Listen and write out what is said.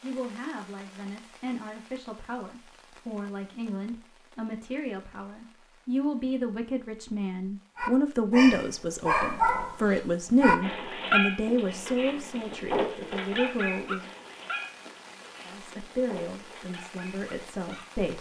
You will have, like Venice, an artificial power, or, like England, a material power. You will be the wicked rich man. One of the windows was open, for it was noon, and the day was so sultry that the little girl was less ethereal than slumber itself. Face